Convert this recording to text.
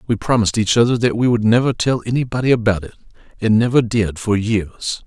We promised each other that we would never tell anybody about it, and never did for years.